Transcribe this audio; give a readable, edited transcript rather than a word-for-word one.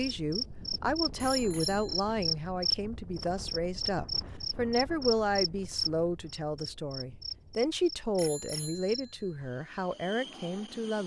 I will tell you without lying how I came to be thus raised up, for never will I be slow to tell the story. Then she told and related to her how Eric came to La